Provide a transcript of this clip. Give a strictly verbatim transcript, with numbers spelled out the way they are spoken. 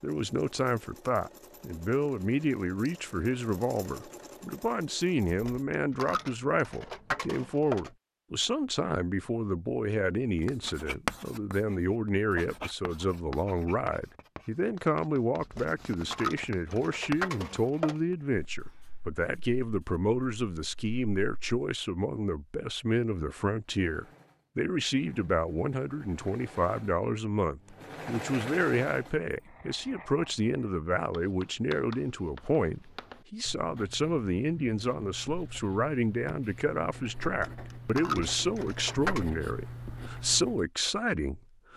There was no time for thought, and Bill immediately reached for his revolver. But upon seeing him, the man dropped his rifle and came forward. It was some time before the boy had any incident other than the ordinary episodes of the long ride. He then calmly walked back to the station at Horseshoe and told of the adventure. But that gave the promoters of the scheme their choice among the best men of the frontier. They received about one hundred twenty-five dollars a month, which was very high pay. As he approached the end of the valley, which narrowed into a point, he saw that some of the Indians on the slopes were riding down to cut off his track. But it was so extraordinary, so exciting,